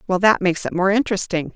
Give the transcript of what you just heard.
Well, that makes it more interesting.